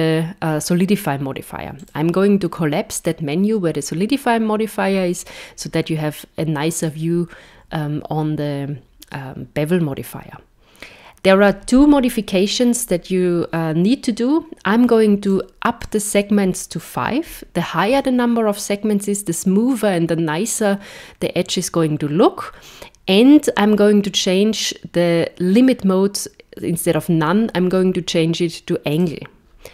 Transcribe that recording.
solidify modifier. I'm going to collapse that menu where the solidify modifier is so that you have a nicer view on the bevel modifier. There are two modifications that you need to do. I'm going to up the segments to 5. The higher the number of segments is, the smoother and the nicer the edge is going to look. And I'm going to change the limit mode. Instead of none, I'm going to change it to angle.